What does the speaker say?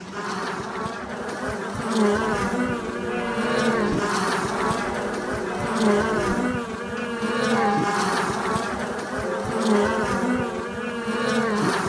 (no speech)